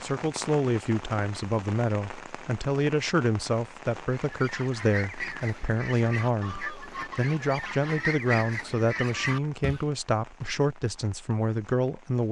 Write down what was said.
circled slowly a few times above the meadow until he had assured himself that Bertha Kircher was there and apparently unharmed. Then he dropped gently to the ground so that the machine came to a stop a short distance from where the girl and the